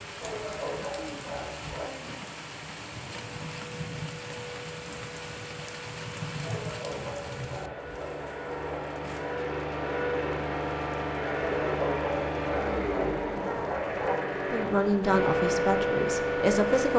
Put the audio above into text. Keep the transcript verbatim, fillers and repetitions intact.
Running down of its batteries is a physical